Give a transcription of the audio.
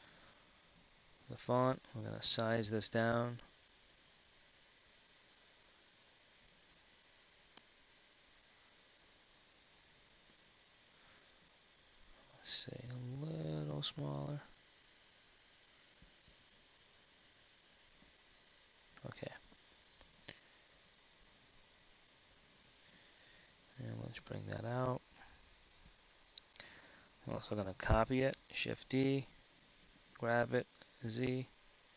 the font. We're going to size this down. Let's see, a little smaller. Okay. And let's bring that out. I'm also going to copy it, Shift D, grab it, Z,